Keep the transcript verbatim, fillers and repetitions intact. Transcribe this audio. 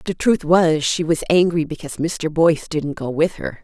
The truth was, she was angry because Mister Boyce didn't go with her.